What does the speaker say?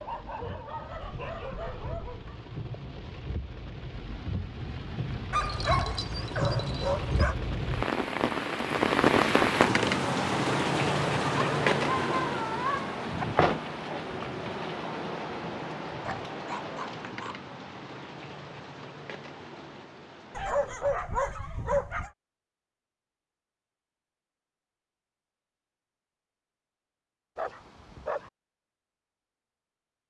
(no speech)